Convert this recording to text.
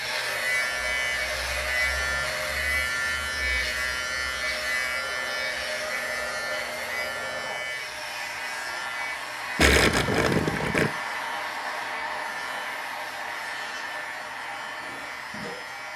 (no speech)